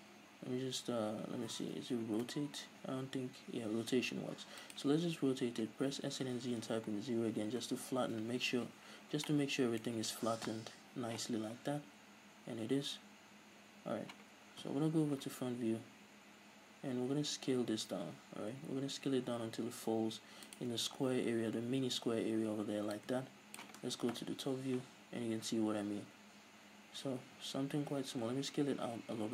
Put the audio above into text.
Let me just let me see, is it rotate? I don't think, yeah, rotation works. So let's just rotate it. Press SN and Z and type in 0 again, just to flatten, to make sure everything is flattened nicely like that, and it is. Alright, so we're gonna go over to front view, and we're gonna scale this down. Alright, we're gonna scale it down until it falls in the square area, the mini square area over there like that. Let's go to the top view, and you can see what I mean. So something quite small. Let me scale it out a little bit.